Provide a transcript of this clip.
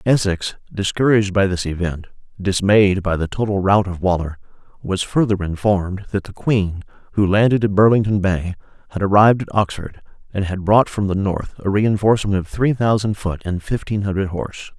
Essex, discouraged by this event, dismayed by the total rout of Waller, was further informed that the Queen, who landed at Burlington Bay, had arrived at Oxford and had brought from the north a reinforcement of 3,000 foot and 1,500 horse.